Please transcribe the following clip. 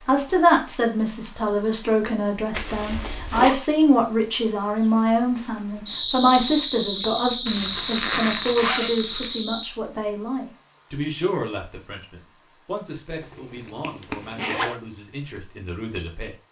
"As to that," said Mrs. Tulliver, stroking her dress down, "I've seen what riches are in my own family, for my sisters have got husbands as can afford to do pretty much what they like." "To be sure," laughed the Frenchman. "One suspects it will be long before Mademoiselle loses interest in the Rue de la Paix."